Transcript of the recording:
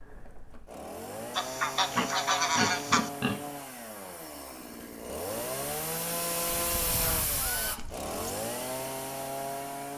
(no speech)